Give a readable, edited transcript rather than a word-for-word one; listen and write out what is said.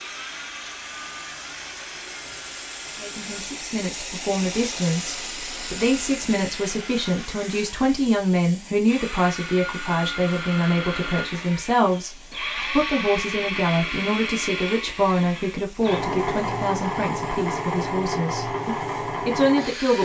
Taken him 6 minutes to perform the distance, but these 6 minutes were sufficient to induce 20 young men who knew the price of the equipage they had been unable to purchase themselves, to put their horses in a gallop in order to seek a rich foreigner who could afford to give 20,000 francs apiece for his horses. It's only that Gilbert